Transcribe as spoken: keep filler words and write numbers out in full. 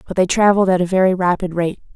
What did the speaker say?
but they traveled at a very rapid rate.